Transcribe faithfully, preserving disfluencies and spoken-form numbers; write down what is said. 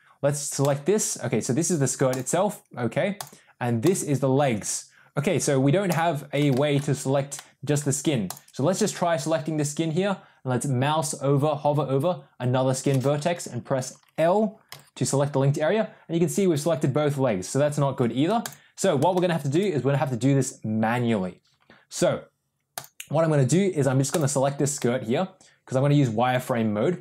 Let's select this. Okay, so this is the skirt itself, okay? And this is the legs. Okay, so we don't have a way to select just the skin. So let's just try selecting the skin here. And let's mouse over, hover over another skin vertex and press L to select the linked area. And you can see we've selected both legs, so that's not good either. So what we're gonna have to do is we're gonna have to do this manually. So what I'm gonna do is I'm just gonna select this skirt here because I'm gonna use wireframe mode.